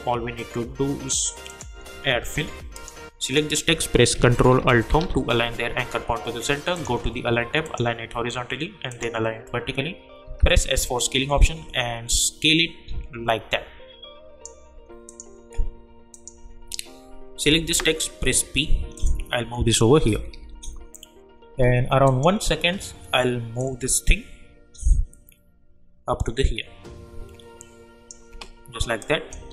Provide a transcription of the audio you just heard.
all we need to do is add fill. Select this text, press Ctrl Alt Home to align their anchor point to the center. Go to the Align tab, align it horizontally and then align it vertically. Press S for scaling option and scale it like that. Select this text, press P. I'll move this over here. And around 1 second, I'll move this thing up to the here. Just like that.